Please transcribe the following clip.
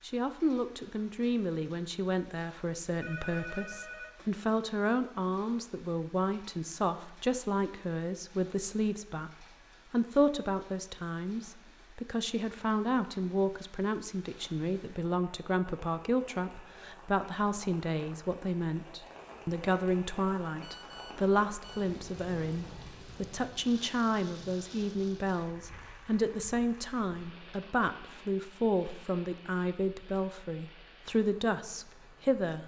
She often looked at them dreamily when she went there for a certain purpose, and felt her own arms that were white and soft just like hers with the sleeves back, and thought about those times because she had found out in Walker's pronouncing dictionary that belonged to Grandpapa Giltrap about the halcyon days, what they meant, the gathering twilight, the last glimpse of Erin, the touching chime of those evening bells, and at the same time a bat flew forth from the ivied belfry, through the dusk, hither